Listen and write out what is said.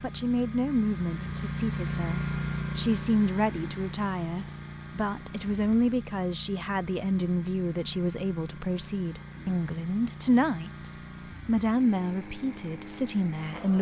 but she made no movement to seat herself. She seemed ready to retire, but it was only because she had the end in view that she was able to proceed. "England tonight?" Madame Mère repeated, sitting there and